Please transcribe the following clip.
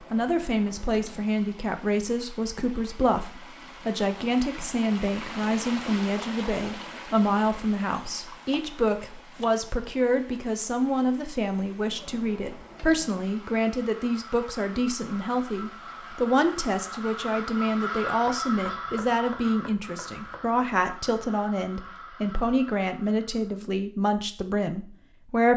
Another famous place for handicap races was Cooper's Bluff, a gigantic sand bank rising from the edge of the bay, a mile from the house. Each book was procured because some one of the family wished to read it. Personally, granted that these books are decent and healthy, the one test to which I demand that they all submit is that of being interesting. Straw hat tilted on end, and Pony Grant meditatively munched the brim, whereupon